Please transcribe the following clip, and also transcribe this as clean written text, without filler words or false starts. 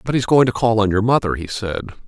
But he's going to call on your mother, he said.